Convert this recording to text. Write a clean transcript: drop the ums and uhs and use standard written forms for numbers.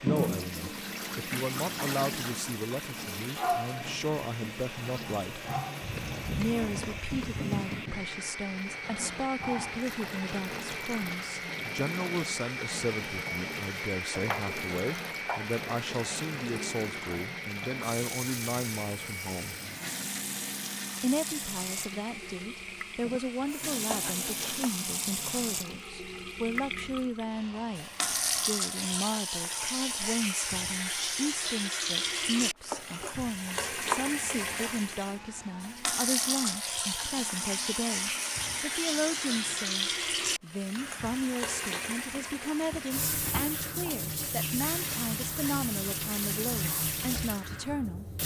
No, Eleanor. If you are not allowed to receive a letter from me, I am sure I had better not write. Nereus repeated the light of precious stones, and sparkles glittered in the darkest corners. The general will send a servant with me, I dare say, half the way, and then I shall soon be at Salisbury, and then I am only 9 miles from home. In every palace of that date, there was a wonderful labyrinth of chambers and corridors, where luxury ran riot. Gilding, marble, carved wainscoting, eastern slips, nooks, and corners, some secret and dark as night, others light and pleasant as the day. The theologians say, then, from your statement it has become evident and clear that mankind is phenomenal upon the globe, and not eternal.